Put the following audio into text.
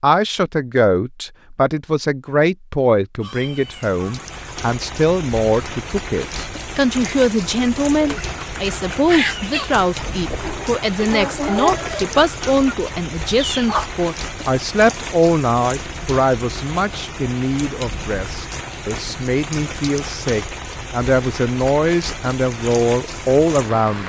I shot a goat, but it was a great toil to bring it home, and still more to cook it. Can't you hear the gentleman? I suppose the trout eat, for at the next knock he passed on to an adjacent spot. I slept all night, for I was much in need of rest. This made me feel sick, and there was a noise and a roar all around